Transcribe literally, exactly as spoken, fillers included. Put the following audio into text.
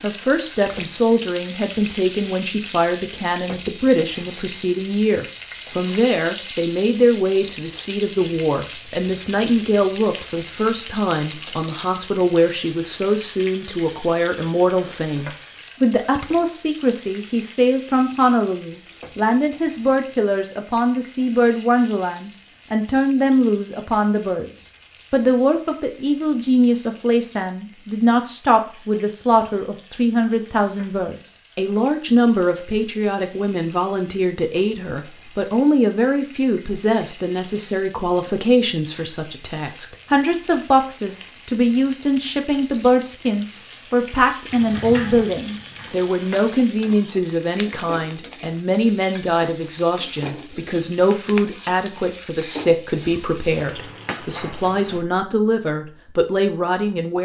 Her first step in soldiering had been taken when she fired the cannon at the British in the preceding year. From there, they made their way to the seat of the war, and Miss Nightingale looked for the first time on the hospital where she was so soon to acquire immortal fame. With the utmost secrecy he sailed from Honolulu, landed his bird killers upon the seabird wonderland, and turned them loose upon the birds. But the work of the evil genius of Laysan did not stop with the slaughter of three hundred thousand birds. A large number of patriotic women volunteered to aid her, but only a very few possessed the necessary qualifications for such a task. Hundreds of boxes, to be used in shipping the bird skins, were packed in an old building. There were no conveniences of any kind, and many men died of exhaustion because no food adequate for the sick could be prepared. The supplies were not delivered, but lay rotting in warehouses